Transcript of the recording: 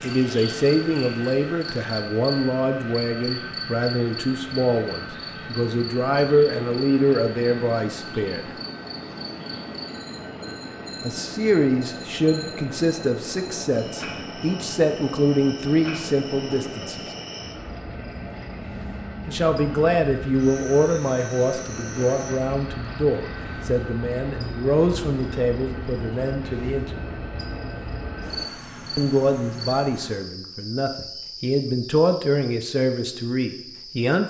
It is a saving of labor to have one large wagon rather than 2 small ones, because a driver and a leader are thereby spared. A series should consist of 6 sets, each set including 3 simple distances. "I shall be glad if you will order my horse to be brought round to the door," said the man, and he rose from the table to put an end to the interview. Gordon's body servant for nothing. He had been taught during his service to read. He